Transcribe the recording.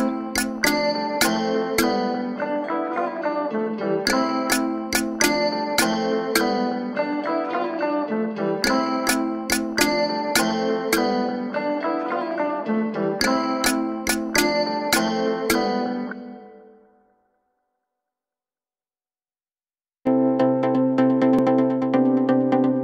(no speech)